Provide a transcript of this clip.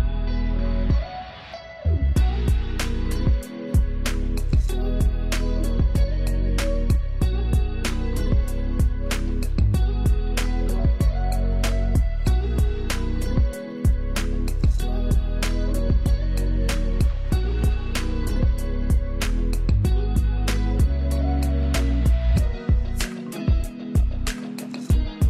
(no speech)